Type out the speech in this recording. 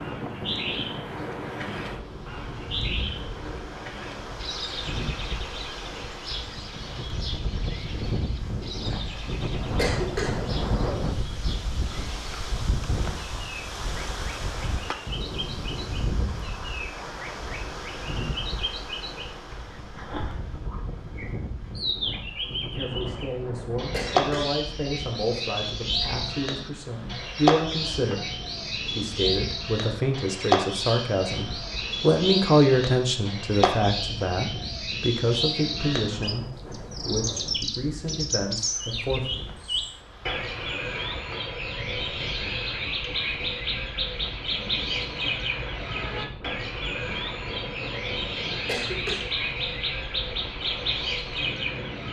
This one, with our light space on both sides of the path she was pursuing. You are considered, he stated, with the faintest trace of sarcasm. Let me call your attention to the fact that, because of the position which recent events have forced,